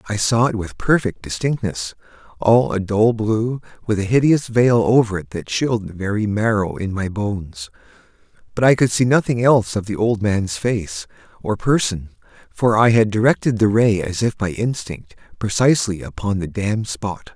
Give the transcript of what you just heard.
I saw it with perfect distinctness, all a dull blue, with a hideous veil over it that chilled the very marrow in my bones. But I could see nothing else of the old man's face, or person, for I had directed the ray as if by instinct, precisely upon the damned spot.